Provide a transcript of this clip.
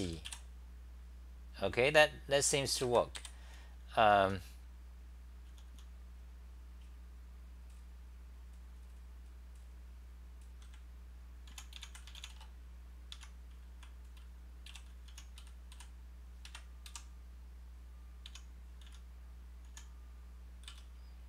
Okay, that seems to work.